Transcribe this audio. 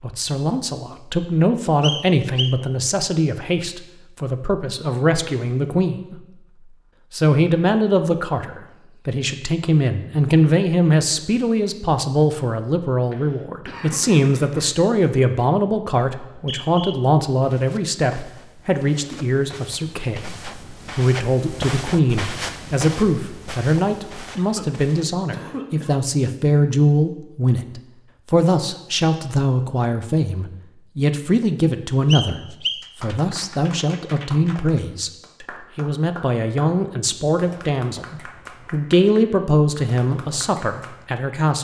But Sir Launcelot took no thought of anything but the necessity of haste for the purpose of rescuing the queen. So he demanded of the carter that he should take him in and convey him as speedily as possible for a liberal reward. It seems that the story of the abominable cart, which haunted Launcelot at every step, had reached the ears of Sir Kay, who had told it to the queen, as a proof that her knight must have been dishonored. If thou see a fair jewel, win it, for thus shalt thou acquire fame, yet freely give it to another, for thus thou shalt obtain praise. He was met by a young and sportive damsel, who gaily proposed to him a supper at her castle.